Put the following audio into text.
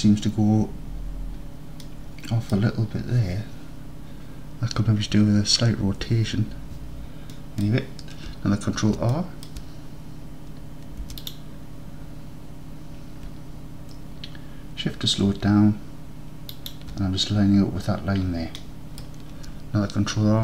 seems to go off a little bit there. That could maybe do with a slight rotation. Anyway, another Control R. Shift to slow it down, and I'm just lining up with that line there. Another Control R.